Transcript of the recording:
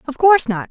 Of course not.